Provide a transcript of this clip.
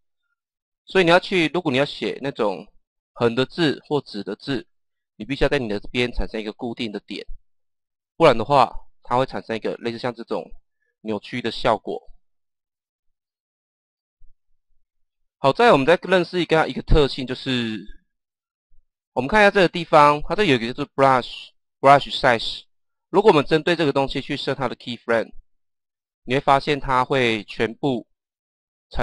所以如果你要写那种横的字或直的字，你必须要在你的这边产生一个固定的点，不然的话，它会产生一个类似像这种扭曲的效果。好，再来我们再认识一个特性，就是我们看一下这个地方，它这有一个叫做 brush size。如果我们针对这个东西去设它的 keyframe， 你会发现它会全部